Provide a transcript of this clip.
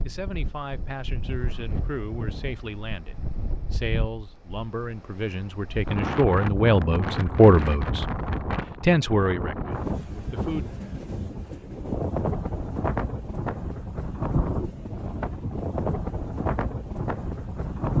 The 75 passengers and crew were safely landed. Sails, lumber, and provisions were taken ashore in the whaleboats and quarterboats. Tents were erected. The food